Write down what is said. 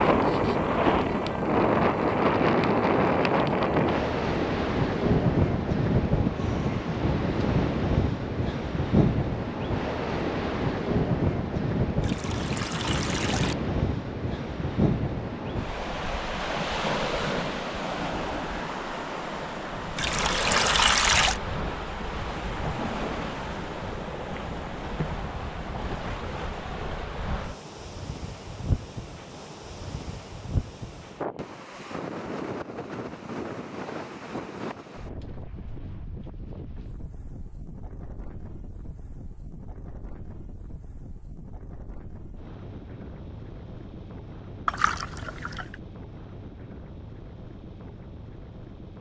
(no speech)